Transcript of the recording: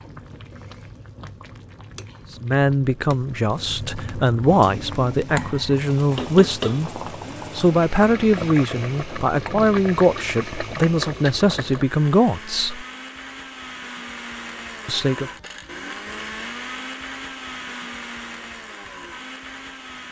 Men become just and wise by the acquisition of wisdom, so by parity of reasoning, by acquiring godship, they must of necessity become gods. For the sake of